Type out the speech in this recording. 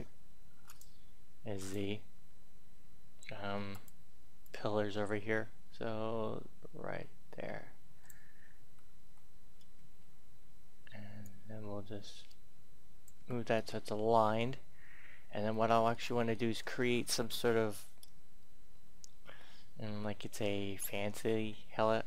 is the pillars over here. So right there, and then we'll just move that so it's aligned. And then what I'll actually want to do is create some sort of, like it's a fancy